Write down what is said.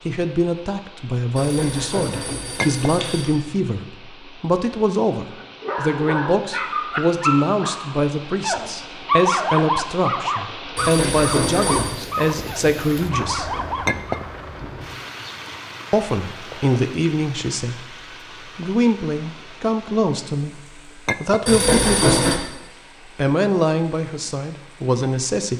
He had been attacked by a violent disorder. His blood had been fevered. But it was over. The green box was denounced by the priests as an obstruction and by the jugglers as sacrilegious. Often in the evening she said, "Gwynplaine, come close to me. That will put me to sleep." A man lying by her side was a necessity.